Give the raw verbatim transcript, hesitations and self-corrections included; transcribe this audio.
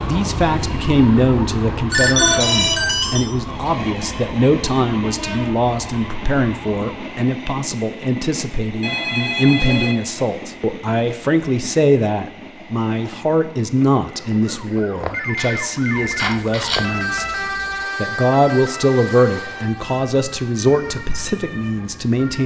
These facts became known to the Confederate government, and it was obvious that no time was to be lost in preparing for, and if possible, anticipating the impending assault. I frankly say that my heart is not in this war, which I see is to be thus commenced, that God will still avert it and cause us to resort to pacific means to maintain